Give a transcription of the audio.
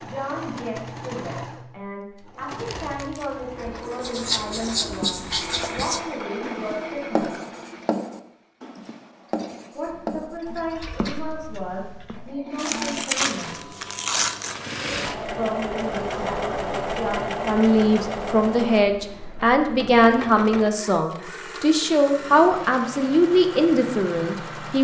John gets to it, and after standing on the threshold in silence walks away towards the house. What the precise impulse was need not be some leaves from the hedge and began humming a song to show how absolutely indifferent